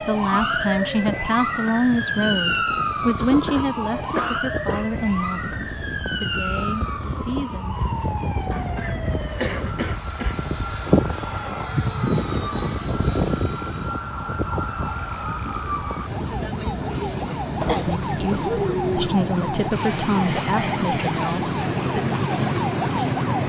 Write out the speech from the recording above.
The last time she had passed along this road was when she had left it with her father and mother. The day, the season. An excuse, questions on the tip of her tongue to ask Mr. Bell.